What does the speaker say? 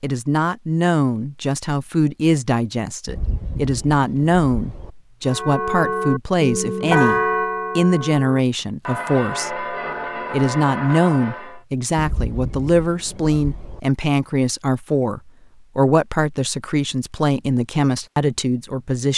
It is not known just how food is digested. It is not known just what part food plays, if any, in the generation of force. It is not known exactly what the liver, spleen, and pancreas are for, or what part their secretions play in the chemist's attitudes or positions.